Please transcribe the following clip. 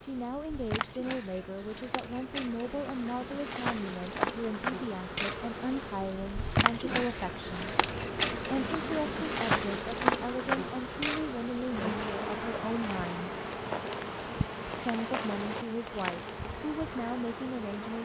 She now engaged in a labor which is at once a noble and marvellous monument of her enthusiastic and untiring conjugal affection, an interesting evidence of the elegant and truly womanly nature of her own mind. Sums of money to his wife, who was now making arrangements